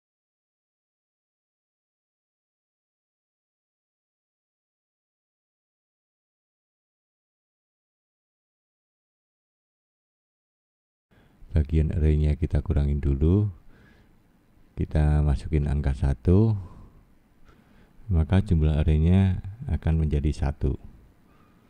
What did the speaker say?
Bagian array-nya kita kurangin dulu, kita masukin angka 1, maka jumlah array-nya akan menjadi 1.